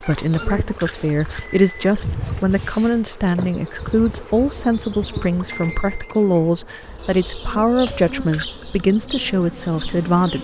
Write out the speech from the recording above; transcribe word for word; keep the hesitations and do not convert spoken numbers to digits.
But in the practical sphere, it is just when the common understanding excludes all sensible springs from practical laws that its power of judgment begins to show itself to advantage.